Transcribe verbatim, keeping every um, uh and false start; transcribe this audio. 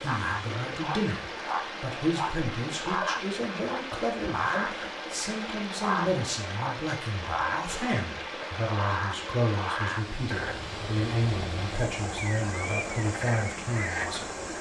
He had arrived dinner, but his apprentice, which is a very clever lad, sent him some medicine in a blacking bottle offhand. The headline whose clothes was repeated in an angry and impetuous manner about twenty-five times.